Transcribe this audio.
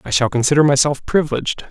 I shall consider myself privileged